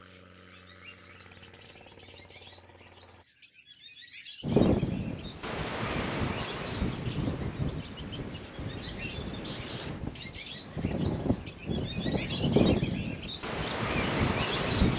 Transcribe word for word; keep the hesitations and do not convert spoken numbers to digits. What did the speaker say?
(no speech)